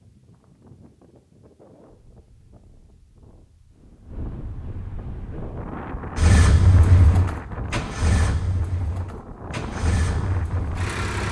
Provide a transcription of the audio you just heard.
(no speech)